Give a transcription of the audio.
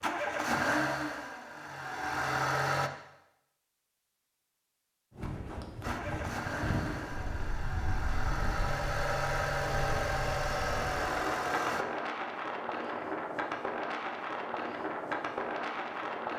(no speech)